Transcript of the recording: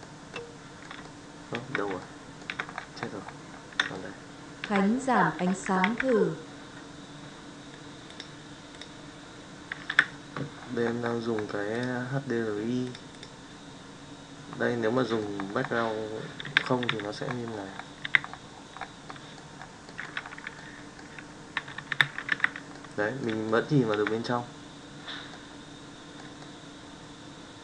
Đâu rồi? Chết rồi. Còn đây. Khánh giảm ánh sáng thử. Đây em đang dùng cái HDRI. Đây nếu mà dùng background không thì nó sẽ như này. Đấy, mình vẫn nhìn vào được bên trong.